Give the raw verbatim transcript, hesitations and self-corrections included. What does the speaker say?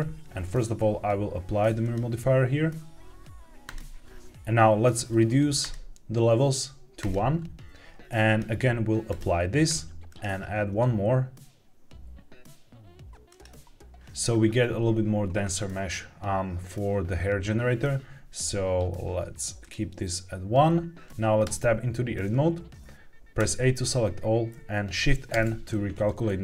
And first of all, I will apply the mirror modifier here. And now let's reduce the levels to one. And again, we'll apply this and add one more. So we get a little bit more denser mesh um, for the hair generator. So let's keep this at one. Now let's tab into the edit mode, press A to select all and Shift N to recalculate